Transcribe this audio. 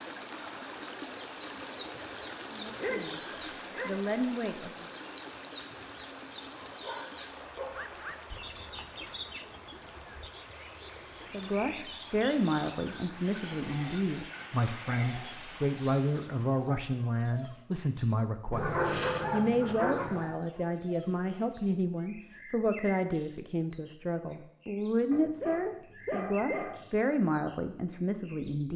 The runway. The blushed very mildly and submissively indeed. My friend, great writer of our Russian land, listen to my request. You may well smile at the idea of my helping anyone, for what could I do if it came to a struggle? Wouldn't it, sir? He blushed very mildly and submissively indeed.